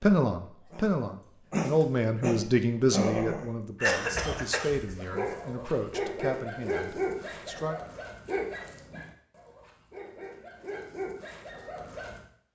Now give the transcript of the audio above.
Penelon, an old man who was digging busily at one of the beds, stuck his spade in the earth and approached, cap in hand, struck...